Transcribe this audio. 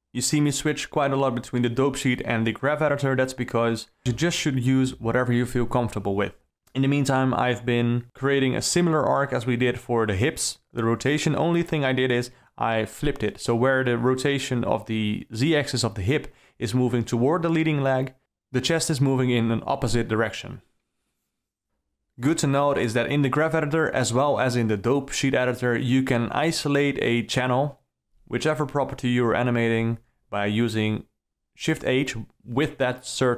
You see me switch quite a lot between the dope sheet and the graph editor. That's because you just should use whatever you feel comfortable with. In the meantime, I've been creating a similar arc as we did for the hips, the rotation. Only thing I did is I flipped it. So where the rotation of the z-axis of the hip is moving toward the leading leg, the chest is moving in an opposite direction. Good to note is that in the graph editor as well as in the dope sheet editor, you can isolate a channel, whichever property you're animating, by using Shift H with that